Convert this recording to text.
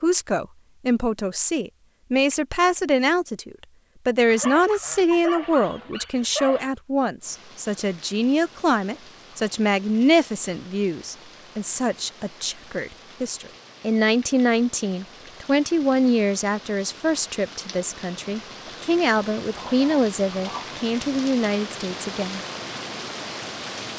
Cusco, in Potosi, may surpass it in altitude, but there is not a city in the world which can show at once such a genial climate, such magnificent views, and such a checkered history. In 1919, 21 years after his first trip to this country, King Albert with Queen Elizabeth came to the United States again.